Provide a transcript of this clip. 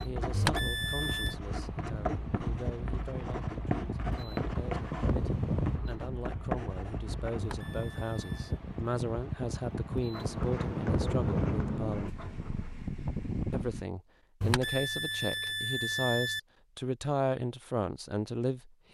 He is a subtle, conscienceless tyrant who, though he very likely dreams of pride, dares not commit it. And unlike Cromwell, who disposes of both houses, Mazarin has had the Queen to support him in his struggle with the Parliament. Everything. In the case of a check, he decides to retire into France and to live